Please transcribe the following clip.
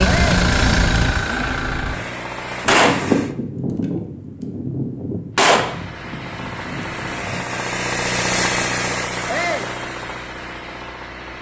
(no speech)